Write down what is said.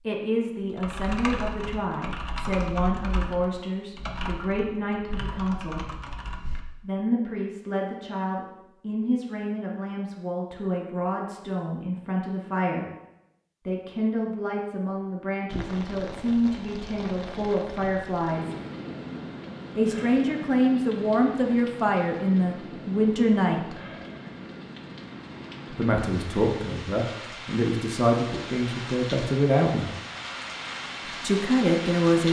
"It is the assembly of the tribe," said one of the foresters, the great knight of the council. Then the priest led the child in his raiment of lamb's wool to a broad stone in front of the fire. They kindled lights among the branches until it seemed to be tangled full of fireflies. A stranger claims the warmth of your fire in the winter night. The matter was talked over, and it was decided that things would go better without me. To cut it, there was a